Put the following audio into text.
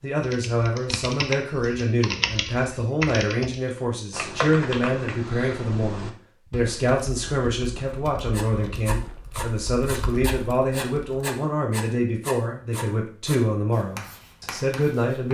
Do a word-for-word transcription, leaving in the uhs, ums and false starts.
The others, however, summoned their courage anew, and passed the whole night arranging their forces, cheering the men, and preparing for the morn. Their scouts and skirmishers kept watch on the northern camp, and the Southerners believed that while they had whipped only one army the day before, they could whip two on the morrow. Said good night, and